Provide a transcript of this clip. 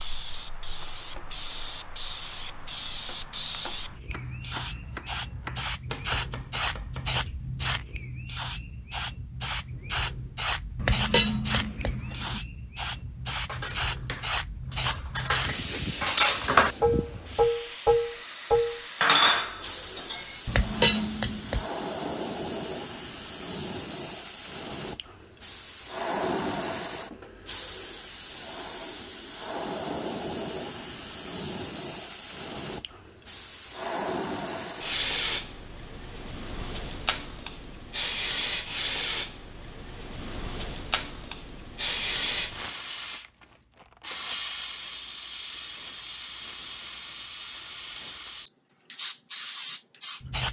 (no speech)